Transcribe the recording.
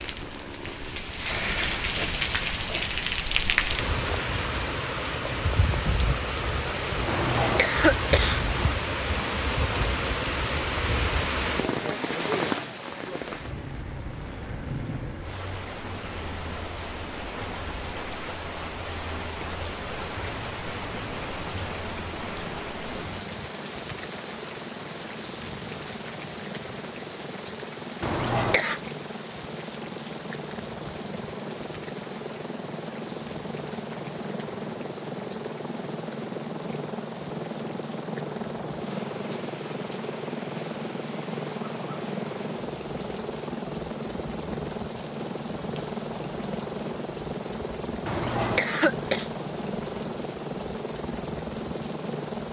(no speech)